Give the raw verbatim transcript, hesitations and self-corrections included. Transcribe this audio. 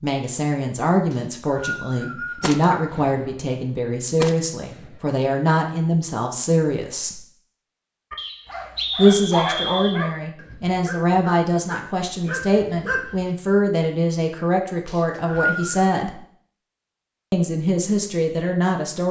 Mangasarian's arguments, fortunately, do not require to be taken very seriously, for they are not in themselves serious. This is extraordinary, and as the rabbi does not question the statement, we infer that it is a correct report of what he said. Things in his history that are not a story.